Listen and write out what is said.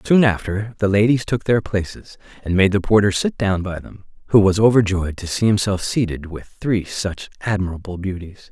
Soon after, the ladies took their places, and made the porter sit down by them, who was overjoyed to see himself seated with 3 such admirable beauties.